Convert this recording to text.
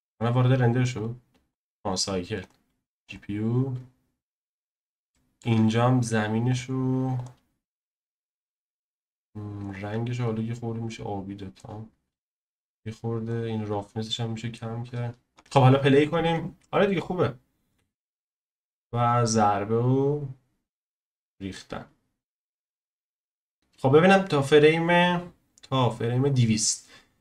الان وارد رندر شد. سایکل جی پی یو اینجام زمینشو رنگش حالا یه خورده میشه آبی داد، یه خورده این رافنسش هم میشه کم کرد. خب حالا پلی کنیم. آره دیگه خوبه. و ضربه و ریختن. خب ببینم تا فریم 200